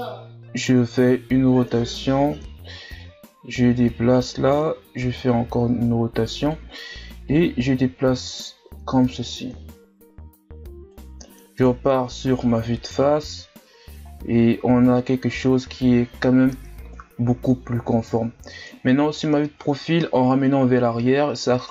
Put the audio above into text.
Je fais une rotation, je déplace là, je fais encore une rotation et je déplace comme ceci. Je repars sur ma vue de face et on a quelque chose qui est quand même beaucoup plus conforme. Maintenant sur ma vue de profil, en ramenant vers l'arrière, ça